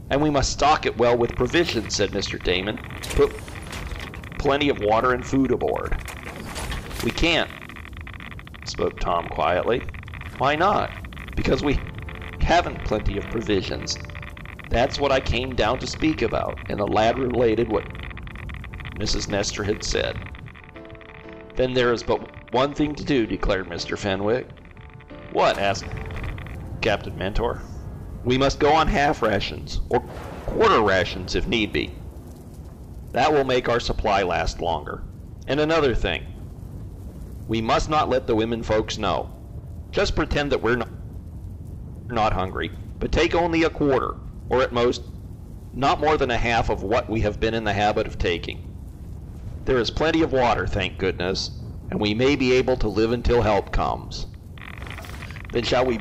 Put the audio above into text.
"And we must stock it well with provisions," said Mr. Damon. "Put plenty of water and food aboard." "We can't," spoke Tom quietly. "Why not?" "Because we haven't plenty of provisions. That's what I came down to speak about," and the lad related what Mrs. Nestor had said. "Then there is but one thing to do," declared Mr. Fenwick. "What?" asked Captain Mentor. "We must go on half rations, or quarter rations if need be. That will make our supply last longer. And another thing, we must not let the women folks know. Just pretend that we're not hungry, but take only a quarter, or at most, not more than a half of what we have been in the habit of taking. There is plenty of water, thank goodness, and we may be able to live until help comes." "Then shall we